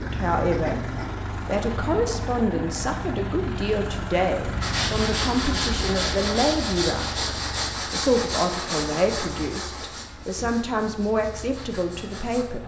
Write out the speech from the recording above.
however, that a correspondent suffered a good deal today from the competition of the lady writer. The sort of article they produced was sometimes more acceptable to the paper